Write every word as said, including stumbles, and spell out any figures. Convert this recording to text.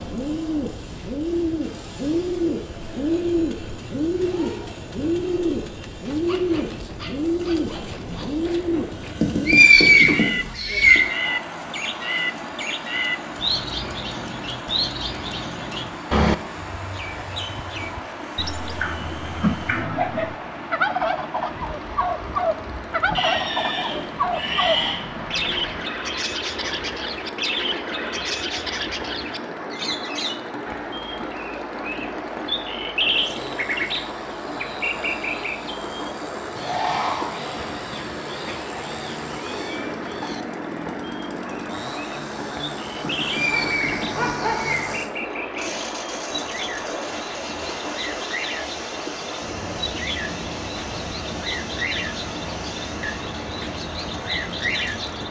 (no speech)